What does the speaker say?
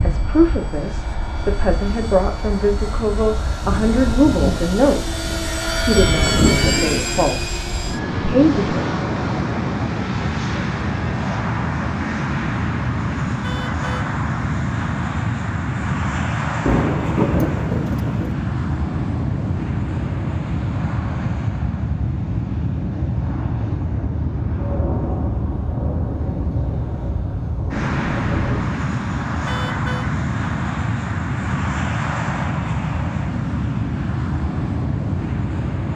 As proof of this, the peasant had brought from Visrukovo 100 rubles in notes. He did not know that they were false. Paid the him.